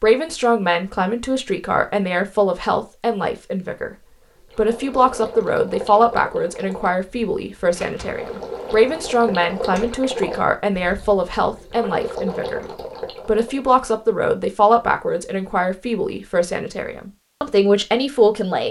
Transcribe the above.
Brave and strong men climb into a streetcar, and they are full of health and life and vigor. But a few blocks up the road, they fall out backwards and inquire feebly for a sanitarium. Brave and strong men climb into a streetcar, and they are full of health and life and vigor. But a few blocks up the road, they fall out backwards and inquire feebly for a sanitarium. Something which any fool can lay,